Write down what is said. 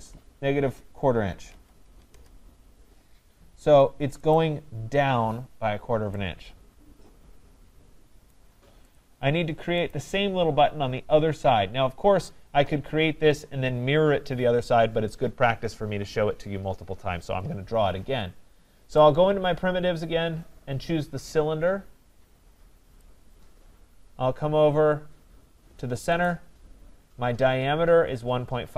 negative quarter inch. So it's going down by 1/4 of an inch. I need to create the same little button on the other side. Now, of course, I could create this and then mirror it to the other side, but it's good practice for me to show it to you multiple times, so I'm going to draw it again. So I'll go into my primitives again and choose the cylinder. I'll come over to the center. My diameter is 1.5.